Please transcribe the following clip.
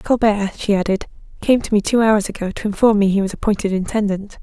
Colbert, she added, came to me 2 hours ago to inform me he was appointed intendant.